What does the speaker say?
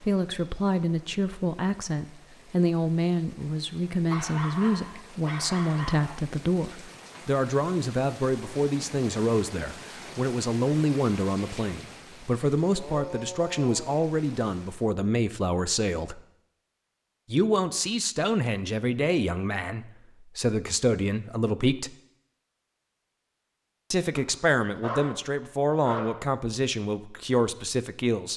Felix replied in a cheerful accent, and the old man was recommencing his music when someone tapped at the door. There are drawings of Avebury before these things arose there, when it was a lonely wonder on the plain. But for the most part, the destruction was already done before the Mayflower sailed. "You won't see Stonehenge every day, young man," said the custodian, a little piqued. "Scientific experiment will demonstrate before long what composition will cure specific ills.